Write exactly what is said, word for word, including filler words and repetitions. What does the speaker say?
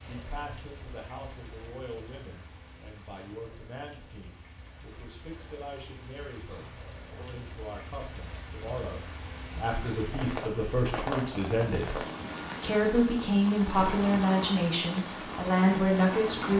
he passed into the house of the royal women, and by your command, king, it was fixed that I should marry her, according to our customs, tomorrow, after the feast of the first fruits is ended. Caribou became, in popular imagination, a land where nuggets grew